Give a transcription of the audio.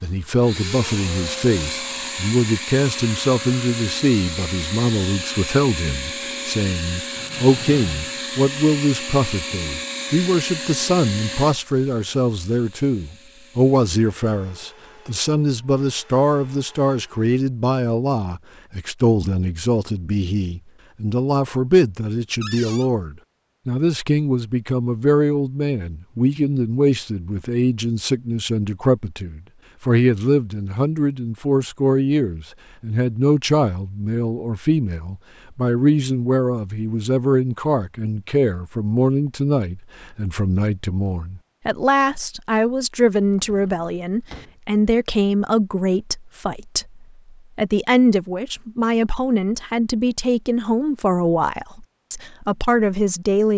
Then he fell to buffeting his face, and would have cast himself into the sea, but his Mamelukes withheld him, saying, O king, what will this prophet do? We worship the sun, and prostrate ourselves thereto. O Wazir Faris, the sun is but a star of the stars created by Allah, extolled and exalted be He, and Allah forbid that it should be a lord. Now this king was become a very old man, weakened and wasted with age and sickness and decrepitude, for he had lived 180 years, and had no child, male or female, by reason whereof he was ever in cark and care from morning to night, and from night to morn. At last I was driven into rebellion, and there came a great fight, at the end of which my opponent had to be taken home for a while. A part of his daily